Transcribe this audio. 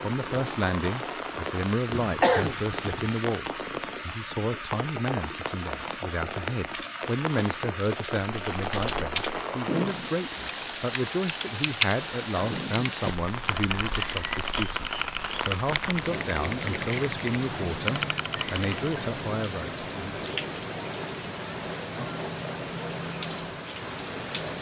From the first landing, a glimmer of light came through a slit in the wall, and he saw a tiny man sitting there without a head. When the minister heard the sound of the midnight bells, he wondered greatly, but rejoiced that he had at last found someone to whom he could trust this duty. So Halfdan got down and filled a skin with water, and they drew it up by a rope.